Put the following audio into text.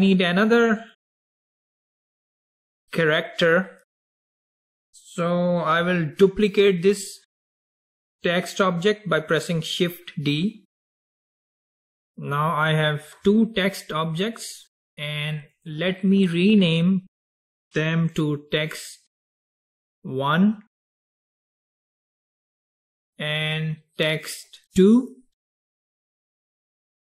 need another character. So I will duplicate this text object by pressing Shift D. Now I have two text objects, and let me rename them to text1 and text2.